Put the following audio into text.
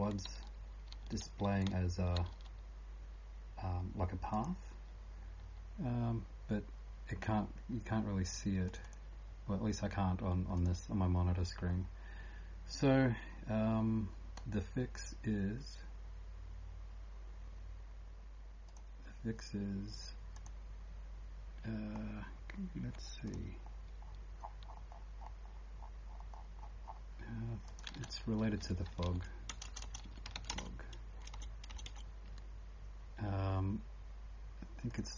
quads displaying as like a path, but you can't really see it. Well, at least I can't on my monitor screen. So the fix is let's see. It's related to the fog. I think it's